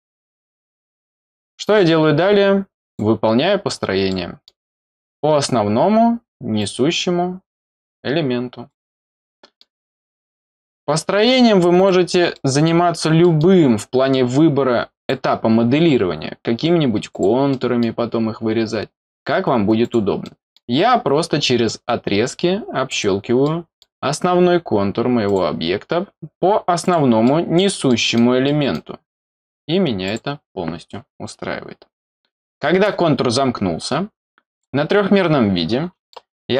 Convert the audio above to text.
Что я делаю далее? Выполняю построение по основному несущему элементу. Построением вы можете заниматься любым в плане выбора этапа моделирования, какими-нибудь контурами, потом их вырезать, как вам будет удобно. Я просто через отрезки общелкиваю основной контур моего объекта по основному несущему элементу. И меня это полностью устраивает. Когда контур замкнулся, на трехмерном виде я